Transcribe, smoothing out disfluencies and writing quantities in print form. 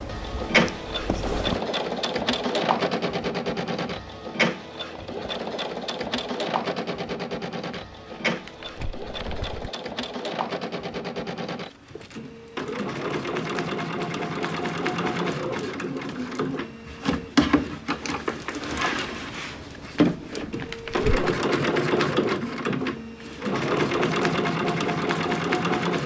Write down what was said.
(no speech)